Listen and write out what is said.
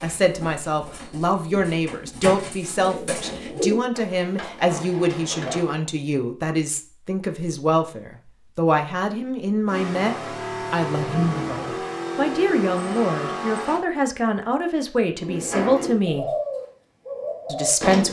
I said to myself, love your neighbors. Don't be selfish. Do unto him as you would he should do unto you. That is, think of his welfare. Though I had him in my net, I let him go. My dear young lord, your father has gone out of his way to be civil to me. To dispense